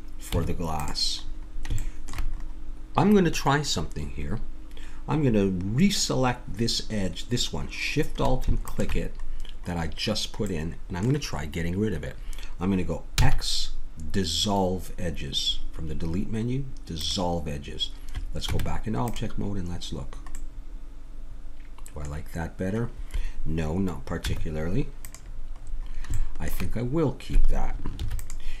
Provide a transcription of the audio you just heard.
for the glass. I'm going to try something here. I'm going to reselect this edge, this one, Shift Alt and click it, that I just put in, and I'm going to try getting rid of it. I'm going to go X, dissolve edges. From the delete menu, dissolve edges. Let's go back into object mode and let's look. Do I like that better? No, not particularly. I think I will keep that.